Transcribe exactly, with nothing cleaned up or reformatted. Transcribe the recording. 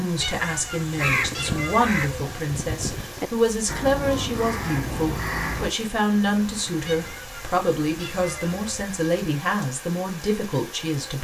to ask in marriage this wonderful princess, who was as clever as she was beautiful, but she found none to suit her, probably because the more sense a lady has, the more difficult she is to